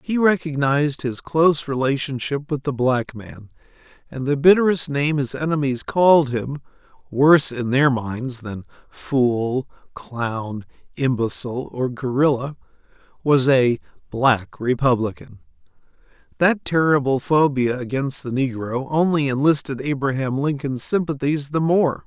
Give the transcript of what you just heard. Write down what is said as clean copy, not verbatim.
He recognized his close relationship with the black man, and the bitterest name his enemies called him, worse in their minds than fool, clown, imbecile, or guerrilla, was a black Republican. That terrible phobia against the Negro only enlisted Abraham Lincoln's sympathies the more.